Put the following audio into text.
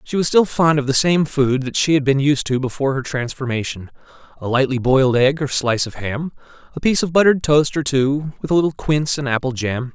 She was still fond of the same food that she had been used to before her transformation: a lightly boiled egg or slice of ham, a piece of buttered toast or two, with a little quince and apple jam,